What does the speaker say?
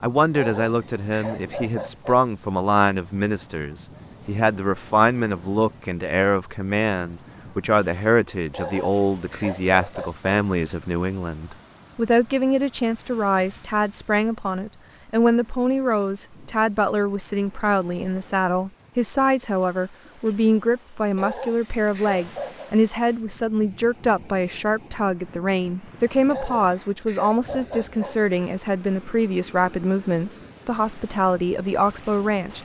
I wondered as I looked at him if he had sprung from a line of ministers. He had the refinement of look and air of command, which are the heritage of the old ecclesiastical families of New England. Without giving it a chance to rise, Tad sprang upon it, and when the pony rose, Tad Butler was sitting proudly in the saddle. His sides, however, were being gripped by a muscular pair of legs, and his head was suddenly jerked up by a sharp tug at the rein. There came a pause which was almost as disconcerting as had been the previous rapid movements. The hospitality of the Oxbow Ranch